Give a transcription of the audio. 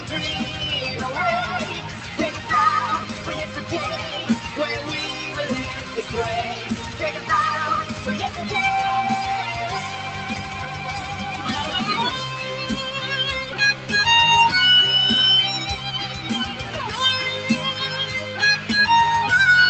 (no speech)